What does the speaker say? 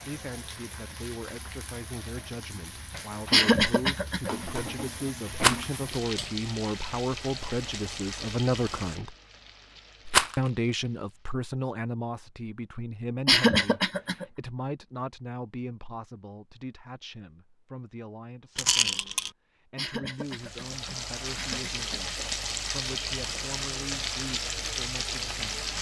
They fancied that they were exercising their judgment, while they were opposed to the prejudices of ancient authority, more powerful prejudices of another kind. Foundation of personal animosity between him and Henry, it might not now be impossible to detach him from the alliance of France, and to renew his own confederacy with England, from which he had formerly reaped so much success.